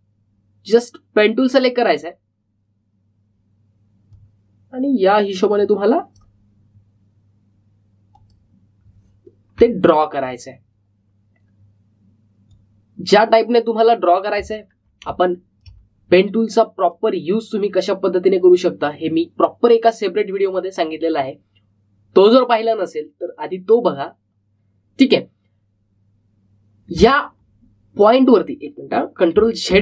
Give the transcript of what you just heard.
Just pen tool select करायचं आहे आणि या हिशोबाने तुम्हाला ते ड्रॉ करायचं आहे. ज्या टाइपने तुम्हाला ड्रॉ करायचं आहे, आपण पेन टूलचा प्रॉपर यूज तुम्ही कशा पद्धतीने करू शकता हे मी प्रॉपर एका सेपरेट व्हिडिओमध्ये सांगितलेला आहे. तो जर पाहिला नसेल तर आधी तो बघा. ठीक आहे. या पॉइंट वरती एक मिनिट, कंट्रोल Z